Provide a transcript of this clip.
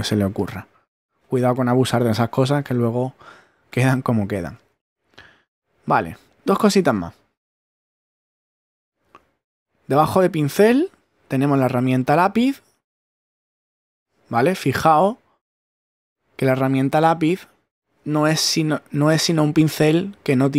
se le ocurra. Cuidado con abusar de esas cosas que luego quedan como quedan. Vale, 2 cositas más. Debajo de pincel tenemos la herramienta lápiz. ¿Vale? Fijaos que la herramienta lápiz no es sino un pincel que no